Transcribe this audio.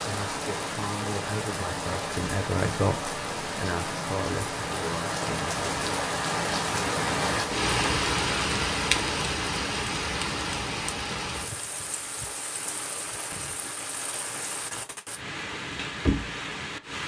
and I get far more over myself than ever I got, and I have far less